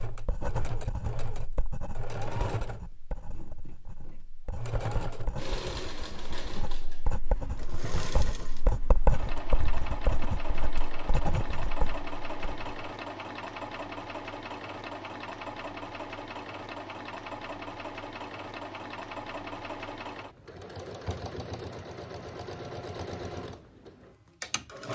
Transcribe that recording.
(no speech)